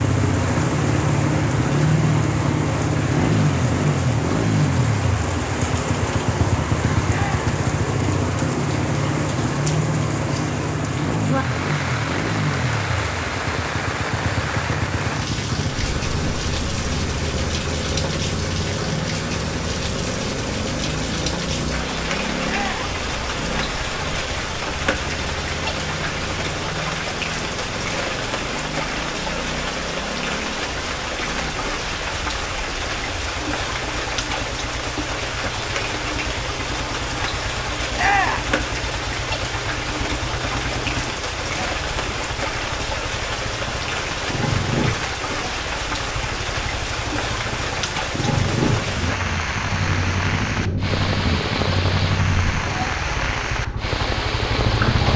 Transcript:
(no speech)